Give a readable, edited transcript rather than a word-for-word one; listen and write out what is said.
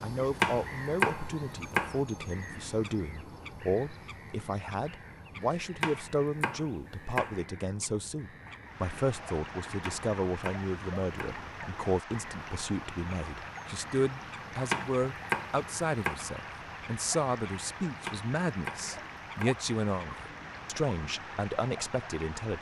I know of no opportunity afforded him for so doing, or, if I had, why should he have stolen the jewel to part with it again so soon? My first thought was to discover what I knew of the murderer and cause instant pursuit to be made. She stood, as it were, outside of herself, and saw that her speech was madness. Yet she went on. Strange and unexpected intelligence.